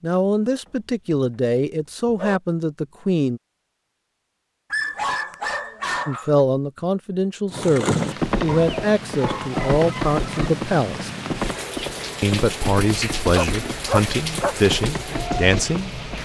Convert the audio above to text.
Now on this particular day, it so happened that the Queen fell on the confidential servant who had access to all parts of the palace. But parties of pleasure, hunting, fishing, dancing,